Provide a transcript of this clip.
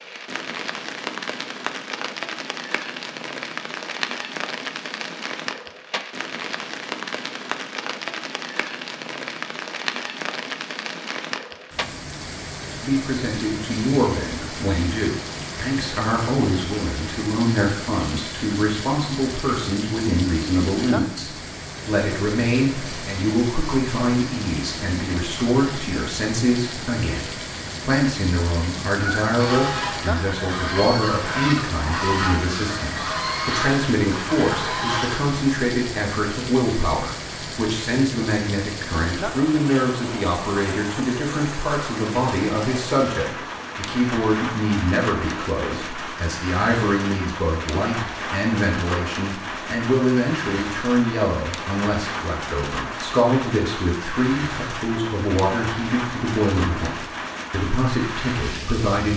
Be presented to your bank when due. Banks are always willing to loan their funds to responsible persons within reasonable limits. Let it remain, and you will quickly find ease and be restored to your senses again. Plants in the room are desirable, and vessels of water of any kind will be of assistance. The transmitting force is the concentrated effort of willpower, which sends the magnetic current through the nerves of the operator to the different parts of the body of his subject. The keyboard need never be closed, as the ivory needs both light and ventilation, and will eventually turn yellow unless left open. Scald this with 3 cupfuls of water heated to the boiling point. The deposit ticket provided